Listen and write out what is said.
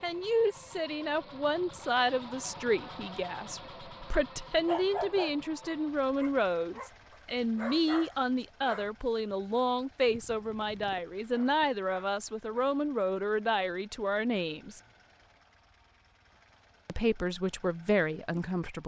"And you sitting up one side of the street," he gasped, "pretending to be interested in Roman roads, and me on the other pulling a long face over my diaries, and neither of us with a Roman road or a diary to our names." The papers, which were very uncomfortable,